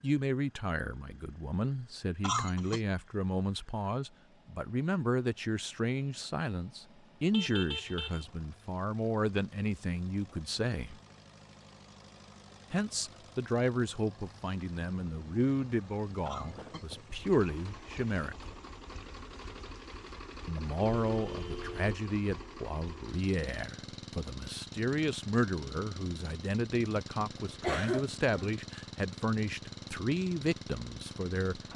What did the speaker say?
"You may retire, my good woman," said he kindly after a moment's pause, "but remember that your strange silence injures your husband far more than anything you could say." Hence, the driver's hope of finding them in the Rue de Bourgogne was purely chimerical. The moral of the tragedy at Poivrières. For the mysterious murderer whose identity Lecoq was trying to establish had furnished 3 victims for their